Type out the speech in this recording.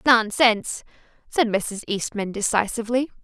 "Nonsense," said Mrs. Eastman decisively.